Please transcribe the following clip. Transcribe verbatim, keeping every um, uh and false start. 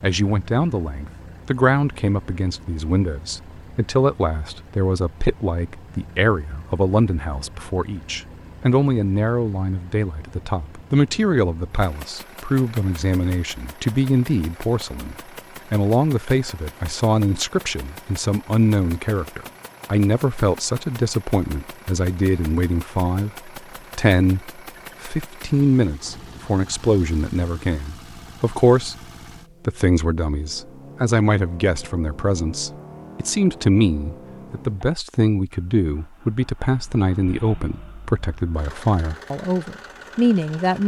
As you went down the length, the ground came up against these windows, until at last there was a pit-like the area of a London house before each, and only a narrow line of daylight at the top. The material of the palace proved on examination to be indeed porcelain, and along the face of it I saw an inscription in some unknown character. I never felt such a disappointment as I did in waiting five, ten, fifteen minutes for an explosion that never came. Of course, the things were dummies, as I might have guessed from their presence. It seemed to me that the best thing we could do would be to pass the night in the open, protected by a fire. All over, meaning that